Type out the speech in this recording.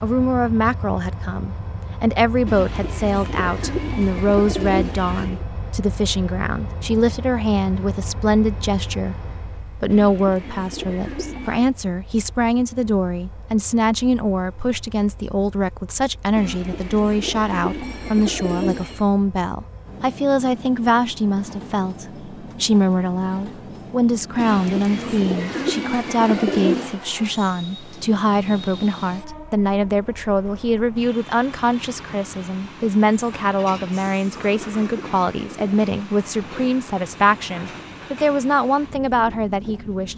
A rumor of mackerel had come, and every boat had sailed out in the rose-red dawn to the fishing ground. She lifted her hand with a splendid gesture, but no word passed her lips. For answer, he sprang into the dory and, snatching an oar, pushed against the old wreck with such energy that the dory shot out from the shore like a foam bell. "I feel as I think Vashti must have felt," she murmured aloud. When discrowned and unclean, she crept out of the gates of Shushan to hide her broken heart. The night of their betrothal, he had reviewed with unconscious criticism his mental catalog of Marian's graces and good qualities, admitting with supreme satisfaction that there was not one thing about her that he could wish